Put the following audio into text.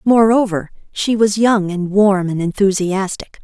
Moreover, she was young and warm and enthusiastic.